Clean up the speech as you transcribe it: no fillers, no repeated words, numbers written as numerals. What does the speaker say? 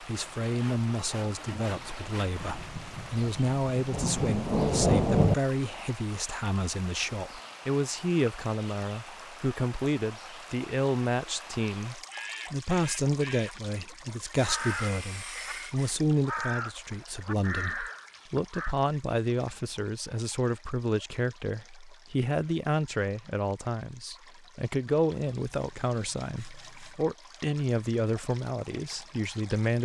His frame and muscles developed with labour, and he was now able to swing all save the very heaviest hammers in the shop. It was he of Connemara who completed the ill-matched team. They passed under the gateway with its ghastly burden, and were soon in the crowded streets of London. Looked upon by the officers as a sort of privileged character, he had the entree at all times, and could go in without countersign, or any of the other formalities usually demanded